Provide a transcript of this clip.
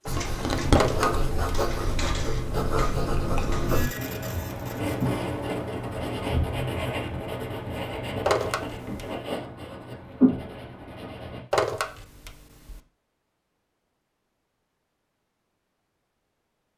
(no speech)